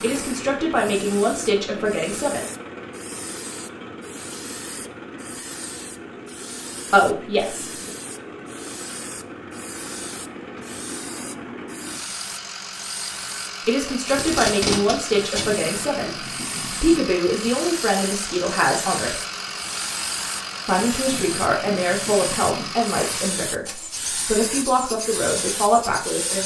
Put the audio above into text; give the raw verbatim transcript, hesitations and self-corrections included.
It is constructed by making one stitch and forgetting seven. Oh, yes. It is constructed by making one stitch and forgetting seven. Peekaboo is the only friend the mosquito has on Earth. Climb into a streetcar and they are full of help and lights and vigor. But a few blocks off the road, they fall out backwards and